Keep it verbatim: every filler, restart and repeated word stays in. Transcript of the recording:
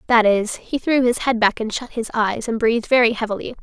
That is, he threw his head back and shut his eyes and breathed very heavily.